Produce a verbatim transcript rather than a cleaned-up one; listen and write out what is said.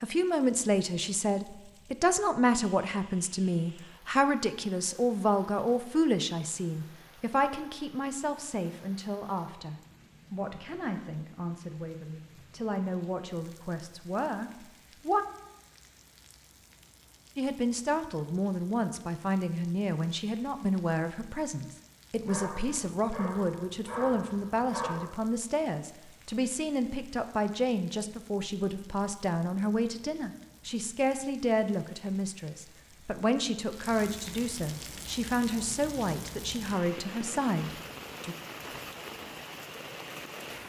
A few moments later she said, "It does not matter what happens to me, how ridiculous or vulgar or foolish I seem, if I can keep myself safe until after." "What can I think?" answered Waverley, "till I know what your requests were." "What?" She had been startled more than once by finding her near when she had not been aware of her presence. It was a piece of rotten wood which had fallen from the balustrade upon the stairs, to be seen and picked up by Jane just before she would have passed down on her way to dinner. She scarcely dared look at her mistress, but when she took courage to do so, she found her so white that she hurried to her side.